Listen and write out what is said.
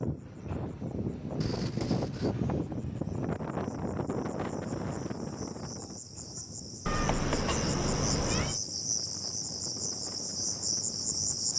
(no speech)